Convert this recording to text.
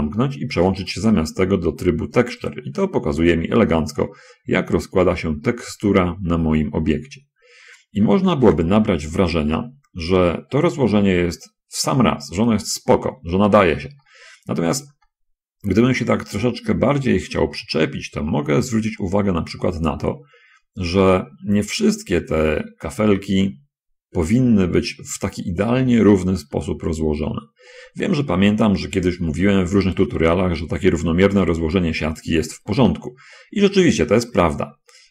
zamknąć i przełączyć się zamiast tego do trybu Texture i to pokazuje mi elegancko, jak rozkłada się tekstura na moim obiekcie. I można byłoby nabrać wrażenia, że to rozłożenie jest w sam raz, że ono jest spoko, że nadaje się. Natomiast gdybym się tak troszeczkę bardziej chciał przyczepić, to mogę zwrócić uwagę na przykład na to, że nie wszystkie te kafelki powinny być w taki idealnie równy sposób rozłożone. Wiem, że pamiętam, że kiedyś mówiłem w różnych tutorialach, że takie równomierne rozłożenie siatki jest w porządku. I rzeczywiście to jest prawda.